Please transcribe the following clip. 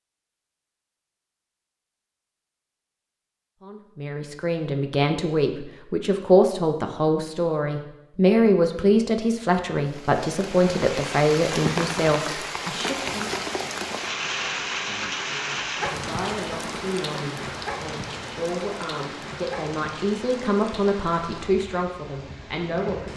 Mary screamed and began to weep, which of course told the whole story. Mary was pleased at his flattery, but disappointed at the failure in herself. All were armed, yet they might easily come upon a party too strong for them, and no one